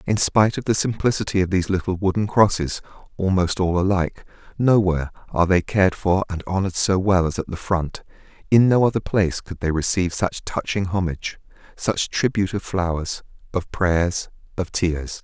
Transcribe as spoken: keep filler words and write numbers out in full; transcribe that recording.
In spite of the simplicity of these little wooden crosses, almost all alike, nowhere are they cared for and honoured so well as at the front. In no other place could they receive such touching homage, such tribute of flowers, of prayers, of tears.